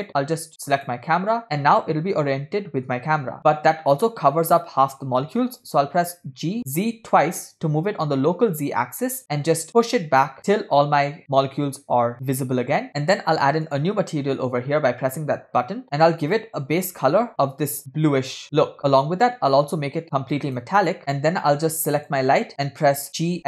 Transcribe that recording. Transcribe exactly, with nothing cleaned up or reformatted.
I'll just select my camera and now it'll be oriented with my camera. But that also covers up half the molecules. So I'll press G, Z twice to move it on the local Z axis and just push it back till all my molecules are visible again. And then I'll add in a new material over here by pressing that button, and I'll give it a base color of this bluish look. Along with that, I'll also make it completely metallic, and then I'll just select my light and press G